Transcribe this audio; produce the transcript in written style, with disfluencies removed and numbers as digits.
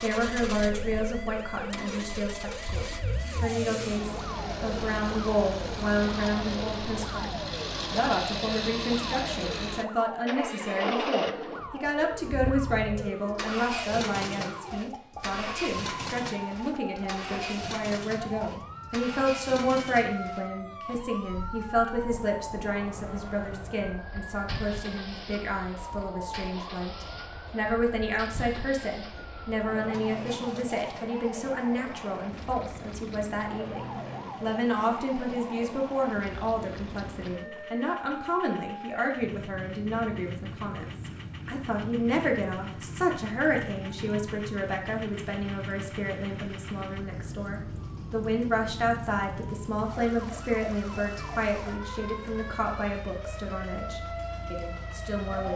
There were her large reels of white cotton and her steel-stepped shoes, her needle-case of brown wool wound round an old postcard. "That ought to form a brief introduction, which I thought unnecessary before." He got up to go to his writing table, and Laska, lying at its feet, got up too, stretching and looking at him as though to inquire where to go. And he felt still more frightened when, kissing him, he felt with his lips the dryness of his brother's skin and saw close to him his big eyes full of a strange light. Never with any outside person, never on any official visit, had he been so unnatural and false as he was that evening. Levin often put his views before her in all their complexity, and not uncommonly he argued with her and did not agree with her comments. "I thought he'd never get off. Such a hurricane," she whispered to Rebecca, who was bending over a spirit lamp in the small room next door. The wind rushed outside, but the small flame of the spirit lamp burnt quietly, shaded from the cot by a book stood on edge. Still more wind.